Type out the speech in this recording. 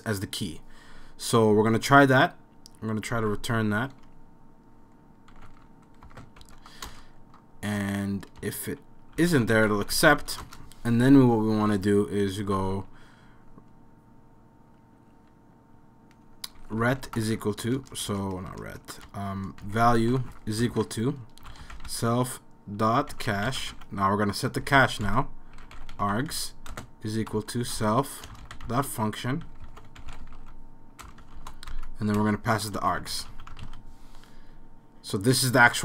as the key. So we're going to try that. I'm going to try to return that. And if it isn't there, it'll accept. And then what we want to do is go ret is equal to, so not ret, value is equal to self dot cache. Now we're going to set the cache now. Args is equal to self dot function, and then we're going to pass it the args. So this is the actual